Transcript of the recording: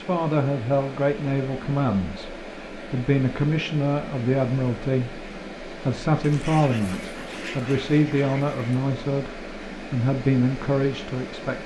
His father had held great naval commands, had been a Commissioner of the Admiralty, had sat in Parliament, had received the honour of knighthood, and had been encouraged to expect